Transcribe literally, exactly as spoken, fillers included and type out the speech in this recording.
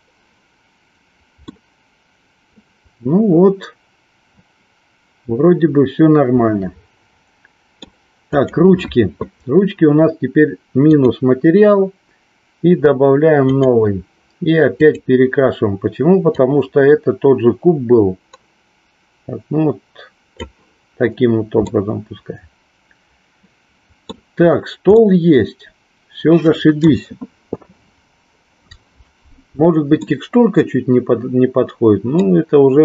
Ну вот, вроде бы все нормально. Так, ручки. Ручки у нас теперь минус материал. И добавляем новый. И опять перекрашиваем. Почему? Потому что это тот же куб был. Так, ну вот таким вот образом пускай. Так, стол есть. Все, зашибись. Может быть, текстурка чуть не, под, не подходит. Ну, это уже